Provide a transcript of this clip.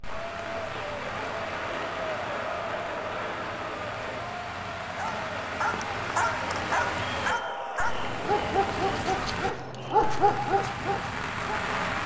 (no speech)